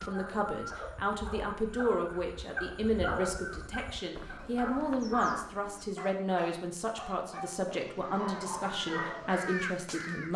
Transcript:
from the cupboard, out of the upper door of which, at the imminent risk of detection, he had more than once thrust his red nose when such parts of the subject were under discussion as interested him